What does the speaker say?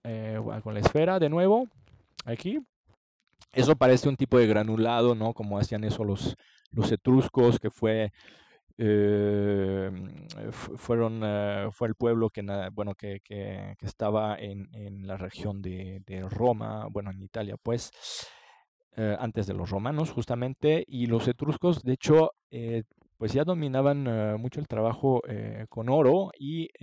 con la esfera de nuevo, aquí. Eso parece un tipo de granulado, ¿no? Como hacían eso los etruscos, que fue el pueblo que estaba en la región de Roma, bueno, en Italia, pues, antes de los romanos, justamente. Y los etruscos, de hecho, pues ya dominaban mucho el trabajo con oro y